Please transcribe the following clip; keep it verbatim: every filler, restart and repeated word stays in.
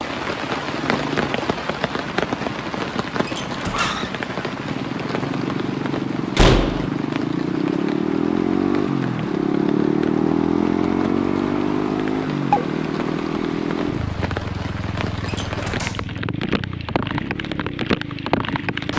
(no speech)